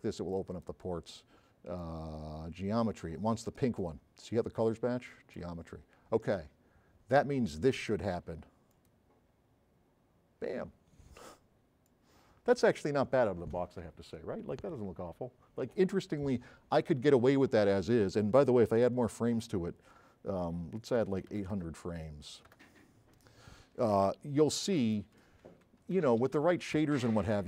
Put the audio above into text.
this, it will open up the ports. Geometry, it wants the pink one. See how the colors match? Geometry. Okay, that means this should happen. Bam. That's actually not bad out of the box, I have to say, right? Like, that doesn't look awful. Like, interestingly, I could get away with that as is. And by the way, if I add more frames to it, let's add like 800 frames. You'll see, you know, with the right shaders and what have you,